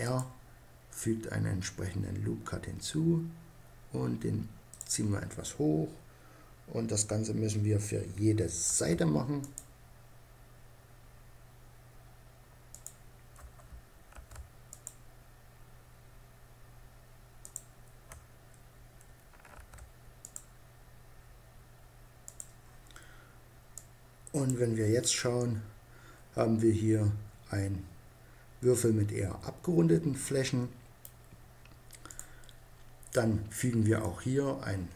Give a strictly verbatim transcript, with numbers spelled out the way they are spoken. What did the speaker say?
R, fügt einen entsprechenden Loop-Cut hinzu und den ziehen wir etwas hoch. Und das Ganze müssen wir für jede Seite machen. Und wenn wir jetzt schauen, haben wir hier ein Würfel mit eher abgerundeten Flächen. Dann fügen wir auch hier ein